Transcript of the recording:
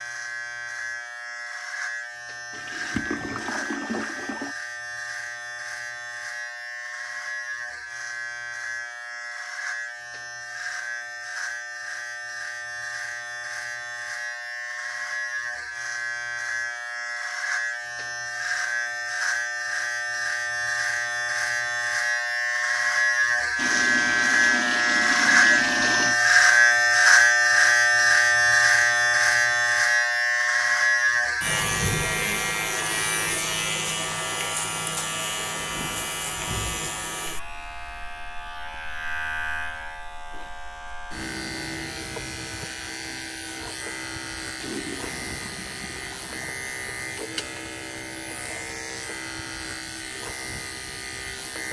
(no speech)